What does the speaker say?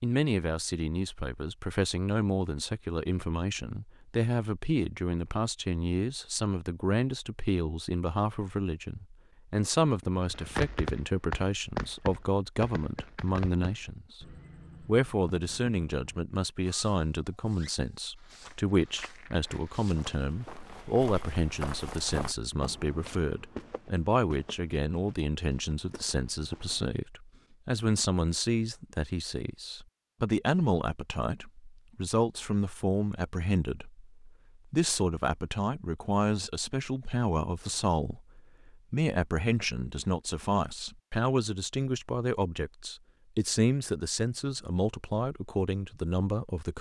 In many of our city newspapers professing no more than secular information, there have appeared during the past 10 years some of the grandest appeals in behalf of religion, and some of the most effective interpretations of God's government among the nations. Wherefore the discerning judgment must be assigned to the common sense, to which, as to a common term, all apprehensions of the senses must be referred, and by which, again, all the intentions of the senses are perceived, as when someone sees that he sees. But the animal appetite results from the form apprehended. This sort of appetite requires a special power of the soul. Mere apprehension does not suffice. Powers are distinguished by their objects. It seems that the senses are multiplied according to the number of the